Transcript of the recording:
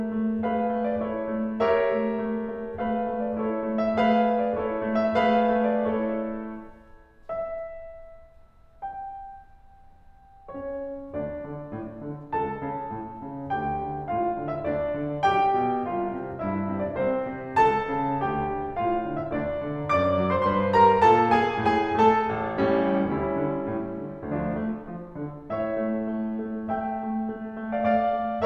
(no speech)